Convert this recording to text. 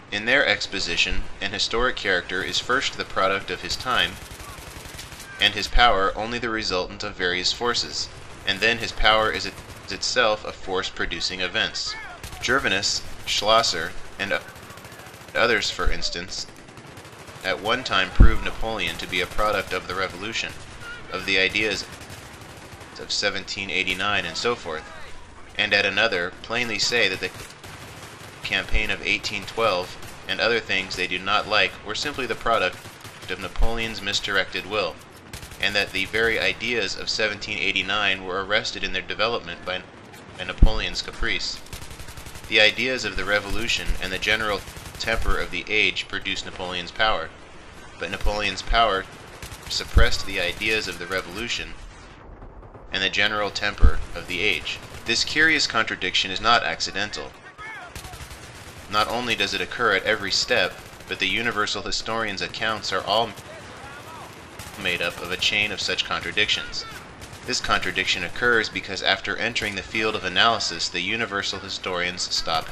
In their exposition, an historic character is first the product of his time, and his power only the resultant of various forces, and then his power is itself a force producing events. Gervinus, Schlosser, and others, for instance, at one time proved Napoleon to be a product of the Revolution, of the ideas of 1789 and so forth, and at another plainly say that the campaign of 1812 and other things they do not like were simply the product of Napoleon's misdirected will, and that the very ideas of 1789 were arrested in their development by Napoleon's caprice. The ideas of the Revolution and the general temper of the age produced Napoleon's power, but Napoleon's power suppressed the ideas of the Revolution and the general temper of the age. This curious contradiction is not accidental. Not only does it occur at every step, but the universal historian's accounts are all made up of a chain of such contradictions. This contradiction occurs because after entering the field of analysis, the universal historians stop